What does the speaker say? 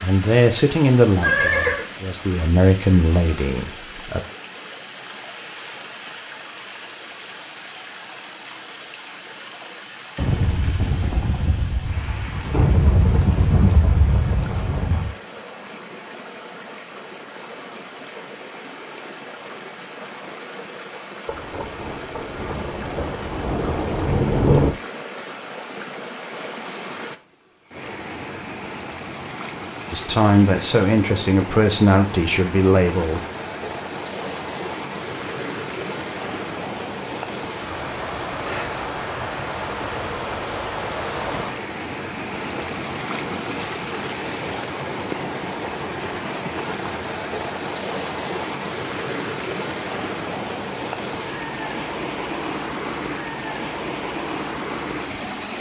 And there, sitting in the light, was the American lady. It's time that so interesting a personality should be labelled.